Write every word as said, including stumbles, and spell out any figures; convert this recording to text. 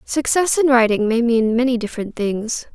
Success in writing may mean many different things.